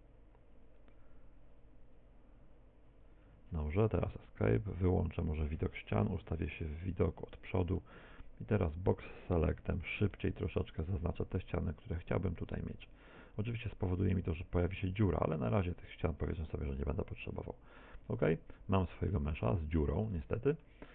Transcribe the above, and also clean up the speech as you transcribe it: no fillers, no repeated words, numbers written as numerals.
Dobrze, teraz Escape, wyłączę może widok ścian, ustawię się w widoku od przodu i teraz Box Selectem szybciej troszeczkę zaznaczę te ściany, które chciałbym tutaj mieć. Oczywiście spowoduje mi to, że pojawi się dziura, ale na razie tych ścian powiedzmy sobie, że nie będę potrzebował. OK, mam swojego mesza z dziurą niestety.